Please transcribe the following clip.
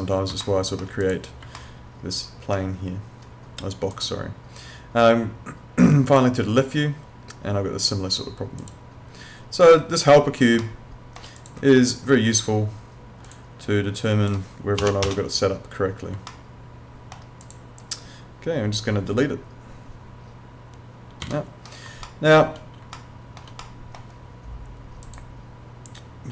sometimes. That's why I sort of create this plane here, this box, sorry. Finally to the left view, and I've got a similar sort of problem. So this helper cube is very useful to determine whether or not I've got it set up correctly. Okay, I'm just going to delete it. Now,